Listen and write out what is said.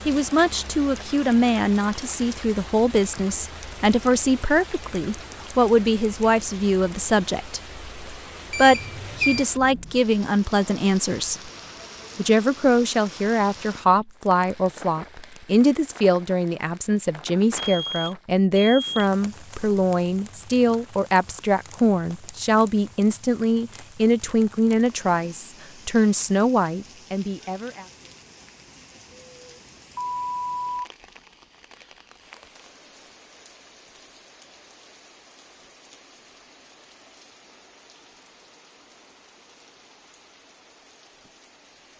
He was much too acute a man not to see through the whole business and to foresee perfectly what would be his wife's view of the subject. But he disliked giving unpleasant answers. "Whichever crow shall hereafter hop, fly, or flop into this field during the absence of Jimmy Scarecrow, and therefrom purloin, steal, or abstract corn, shall be instantly, in a twinkling and a trice, turned snow white, and be ever after."